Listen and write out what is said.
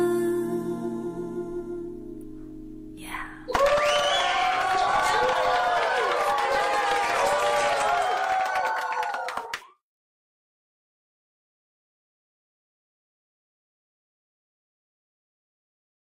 (no speech)